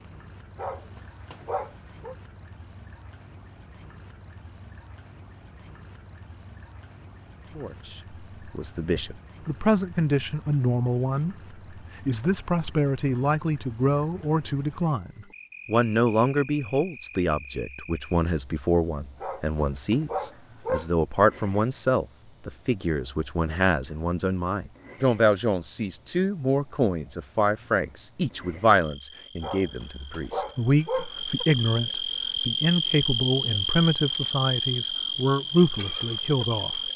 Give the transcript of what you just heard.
Torch was the bishop. The present condition a normal one? Is this prosperity likely to grow or to decline? One no longer beholds the object which one has before one, and one sees, as though apart from oneself, the figures which one has in one's own mind. Jean Valjean seized 2 more coins of 5 francs, each with violence, and gave them to the priest. The weak, the ignorant, the incapable in primitive societies were ruthlessly killed off.